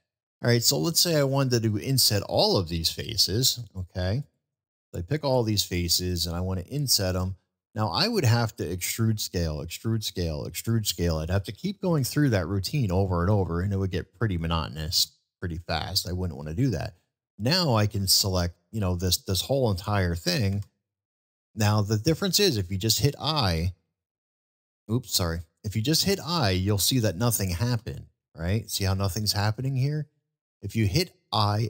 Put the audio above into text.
All right, so let's say I wanted to inset all of these faces, okay? So I pick all these faces and I want to inset them. Now I would have to extrude scale, extrude scale, extrude scale. I'd have to keep going through that routine over and over, and it would get pretty monotonous pretty fast. I wouldn't want to do that. Now I can select, you know, this whole entire thing. Now the difference is if you just hit I, oops, sorry. If you just hit I, you'll see that nothing happened, right? See how nothing's happening here? If you hit I